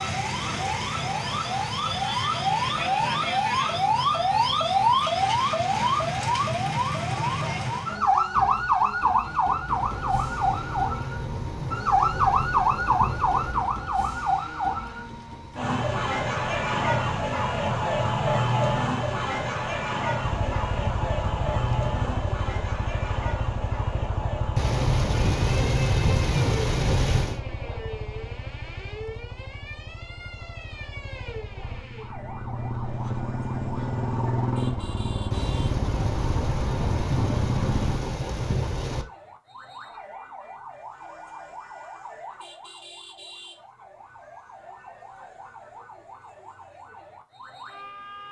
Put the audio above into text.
(no speech)